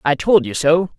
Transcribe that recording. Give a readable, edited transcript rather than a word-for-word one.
I told you so.